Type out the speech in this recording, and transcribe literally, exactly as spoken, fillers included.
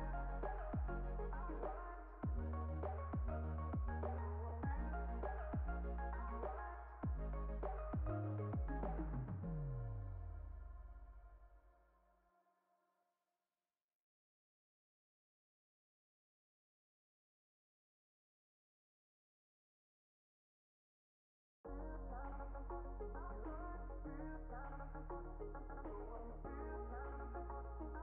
(no speech)